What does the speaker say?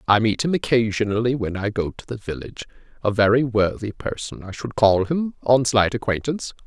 I meet him occasionally when I go to the village. A very worthy person. I should call him on slight acquaintance.